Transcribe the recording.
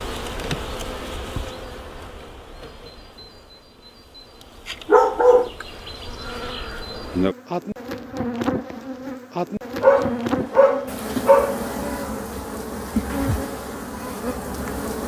(no speech)